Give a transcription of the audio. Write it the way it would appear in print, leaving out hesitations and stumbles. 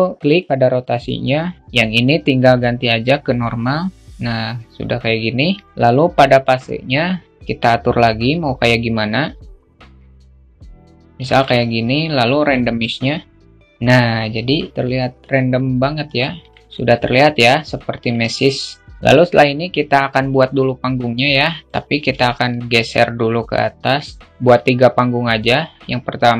klik pada rotasinya. Yang ini tinggal ganti aja ke normal. Nah, sudah kayak gini. Lalu pada fasenya kita atur lagi mau kayak gimana. Misal kayak gini, lalu randomiznya. Nah, jadi terlihat random banget ya. Sudah terlihat ya, seperti message. Lalu setelah ini kita akan buat dulu panggungnya ya. Tapi kita akan geser dulu ke atas. Buat 3 panggung aja. Yang pertama